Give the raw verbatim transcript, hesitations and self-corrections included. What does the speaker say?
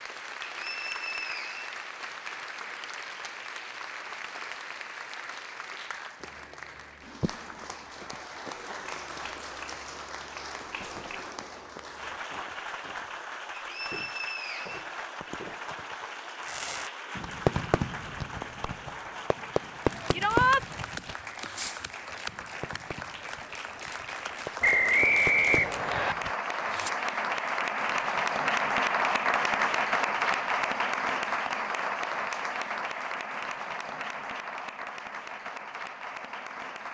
(no speech)